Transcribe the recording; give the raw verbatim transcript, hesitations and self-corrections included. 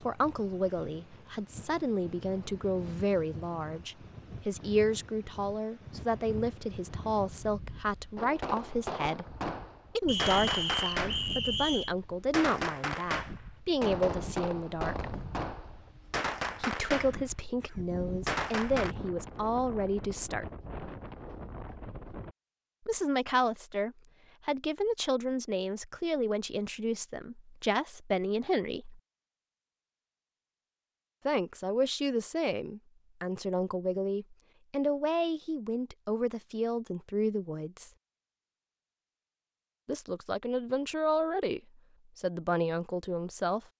For Uncle Wiggily had suddenly begun to grow very large. His ears grew taller so that they lifted his tall silk hat right off his head. It was dark inside, but the bunny uncle did not mind that, being able to see in the dark. He twinkled his pink nose, and then he was all ready to start. Missus McAllister had given the children's names clearly when she introduced them: Jess, Benny, and Henry. "Thanks, I wish you the same," answered Uncle Wiggily, and away he went over the fields and through the woods. "This looks like an adventure already," said the bunny uncle to himself.